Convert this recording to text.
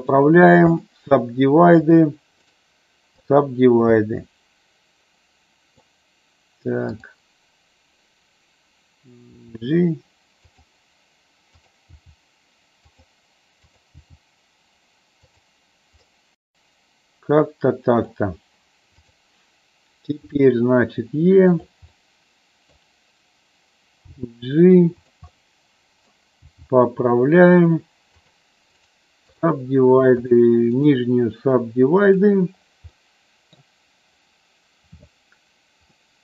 Отправляем сабдивайды. Так. G. Как-то так-то. Теперь, значит, E. G. Поправляем. Сабдивайды. Нижнюю сабдивайды.